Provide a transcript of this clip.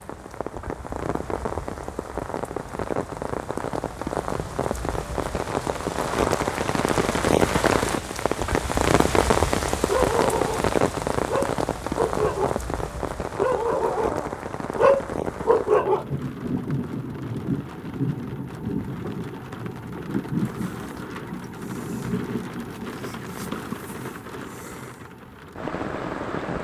(no speech)